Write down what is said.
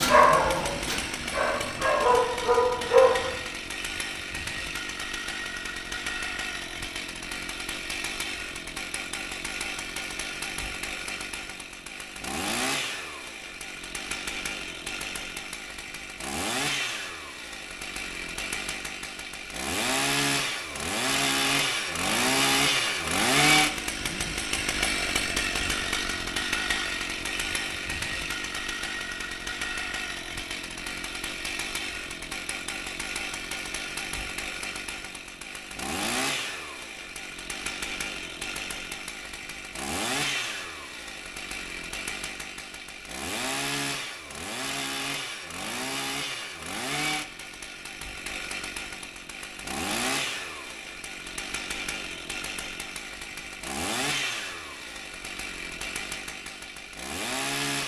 (no speech)